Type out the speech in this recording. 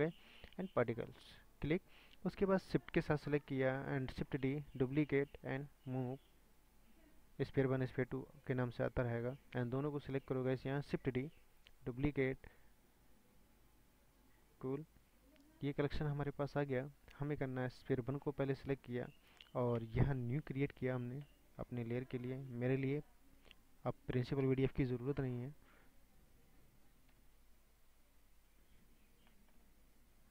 And particles, click. उसके बाद shift के साथ सेलेक्ट किया and shift D, duplicate and move, sphere 1 sphere 2 के नाम से आता रहेगा। एंड दोनों को सिलेक्ट करो गाइस, यहाँ शिफ्ट डी, डुप्लीकेट, कूल। ये कलेक्शन हमारे पास आ गया। हमें करना है स्फीयर 1 को पहले सिलेक्ट किया और यहाँ न्यू क्रिएट किया हमने अपने लेयर के लिए। मेरे लिए अब प्रिंसिपल VDF की ज़रूरत नहीं है।